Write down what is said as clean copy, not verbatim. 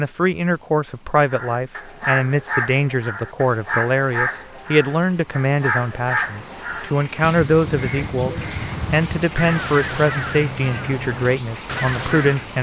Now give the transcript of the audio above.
the free intercourse of private life, and amidst the dangers of the court of Galerius, he had learned to command his own passions, to encounter those of his equals, and to depend for his present safety and future greatness on the prudence and